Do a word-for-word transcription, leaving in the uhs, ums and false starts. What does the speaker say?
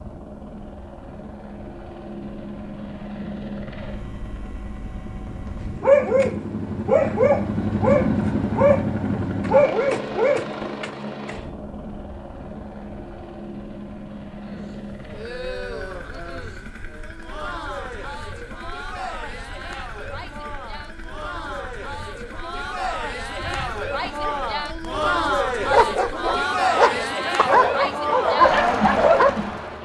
(no speech)